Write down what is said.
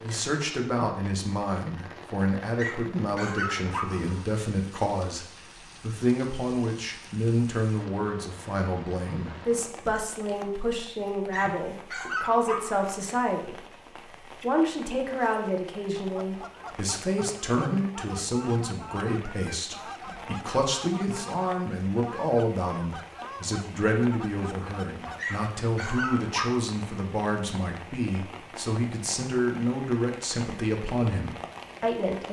He searched about in his mind for an adequate malediction for the indefinite cause, the thing upon which men turn the words of final blame. This bustling, pushing rabble calls itself society. One should take her out of it occasionally. His face turned to a semblance of gray paste. He clutched the youth's arm and looked all about him, as if dreading to be overheard, not tell who the chosen for the barbs might be, so he could center no direct sympathy upon him. Excitement